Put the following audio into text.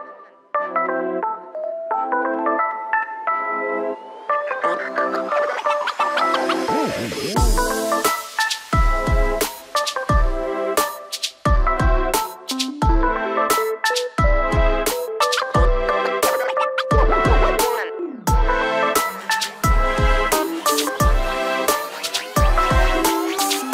(no speech)